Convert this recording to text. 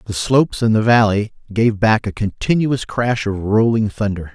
The slopes in the valley gave back a continuous crash of rolling thunder.